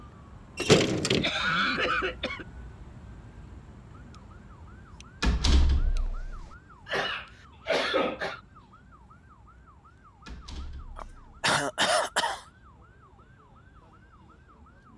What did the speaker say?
(no speech)